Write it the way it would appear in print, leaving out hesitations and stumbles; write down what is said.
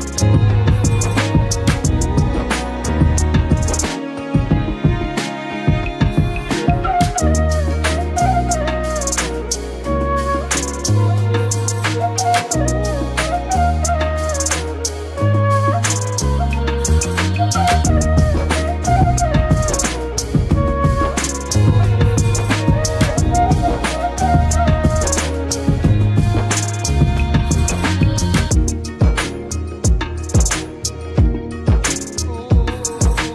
(no speech)